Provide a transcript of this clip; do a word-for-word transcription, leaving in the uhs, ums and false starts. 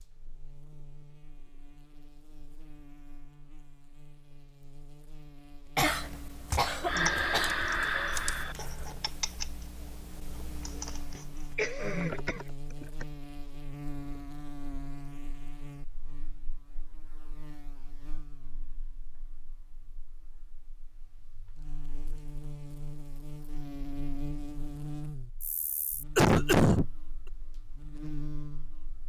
(no speech)